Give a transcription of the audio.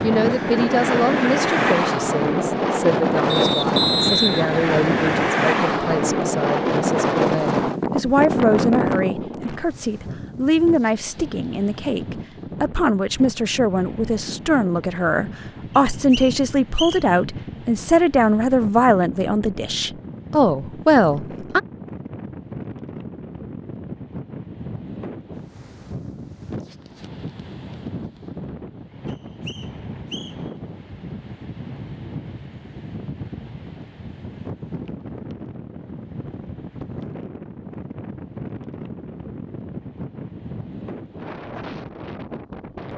"You know that Biddy does a lot of mischief when she sings," said the governor's wife, sitting down in Lady Bridget's vacant place beside Princess Claire. His wife rose in a hurry and curtsied, leaving the knife sticking in the cake, upon which Mr. Sherwin, with a stern look at her, ostentatiously pulled it out and set it down rather violently on the dish. "Oh, well,